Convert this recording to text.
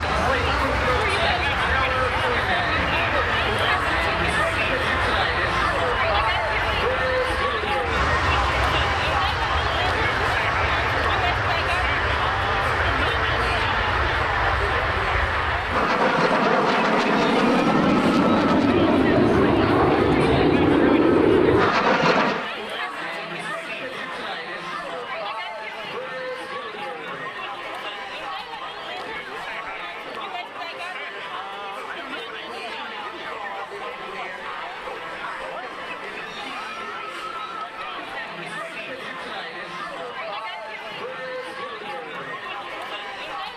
(no speech)